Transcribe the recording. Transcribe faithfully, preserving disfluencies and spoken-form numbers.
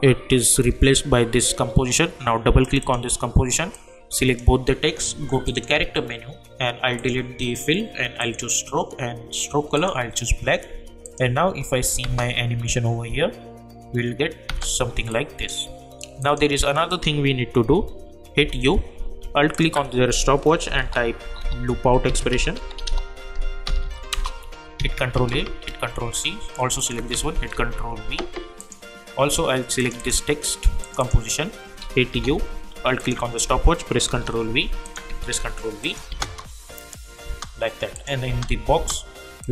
it is replaced by this composition. Now double click on this composition, select both the text, go to the character menu, and I'll delete the fill and I'll choose stroke, and stroke color I'll choose black. And now if I see my animation over here, we'll get something like this. Now there is another thing we need to do. Hit U, alt click on the stopwatch and type loop out expression. Hit control A, hit control C, also select this one, hit control V. Also I'll select this text composition, hit U, alt click on the stopwatch, press control V, press control V, like that. And in the box